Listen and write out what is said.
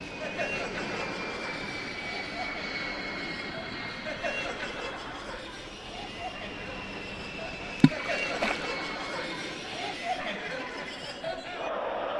(no speech)